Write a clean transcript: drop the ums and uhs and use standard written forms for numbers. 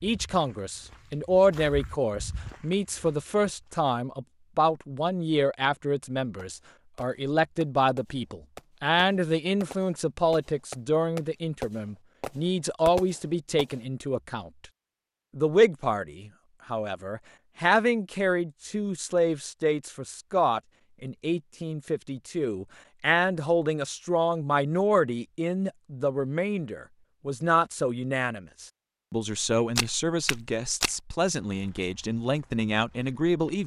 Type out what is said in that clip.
Each Congress, in ordinary course, meets for the first time about 1 year after its members are elected by the people, and the influence of politics during the interim needs always to be taken into account. The Whig Party, however, having carried 2 slave states for Scott in 1852 and holding a strong minority in the remainder, was not so unanimous. Or so in the service of guests pleasantly engaged in lengthening out an agreeable evening.